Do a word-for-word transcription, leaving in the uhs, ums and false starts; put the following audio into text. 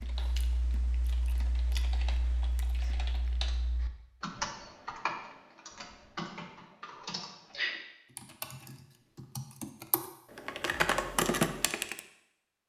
(no speech)